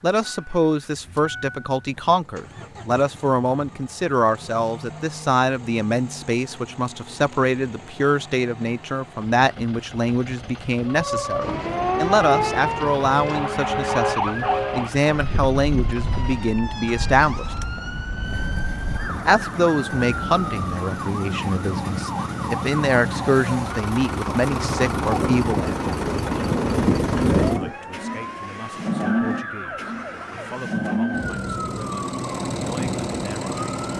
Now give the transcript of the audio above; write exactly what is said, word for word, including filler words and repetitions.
Let us suppose this first difficulty conquered. Let us for a moment consider ourselves at this side of the immense space which must have separated the pure state of nature from that in which languages became necessary. And let us, after allowing such necessity, examine how languages could begin to be established. Ask those who make hunting their recreation or business, if in their excursions they meet with many sick or feeble animals.